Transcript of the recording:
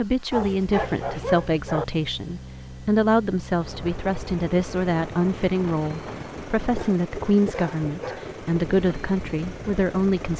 habitually indifferent to self-exaltation, and allowed themselves to be thrust into this or that unfitting role, professing that the Queen's government and the good of the country were their only concerns.